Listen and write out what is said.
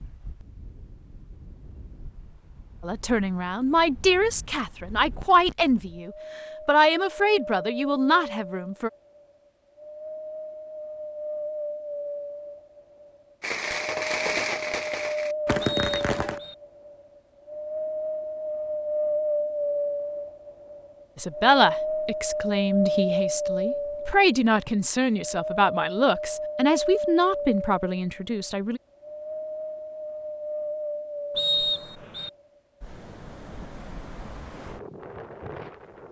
Turning round, "My dearest Katherine, I quite envy you; but I am afraid, brother, you will not have room for—" "Isabella," exclaimed he hastily, "pray do not concern yourself about my looks; and as we've not been properly introduced, I really—"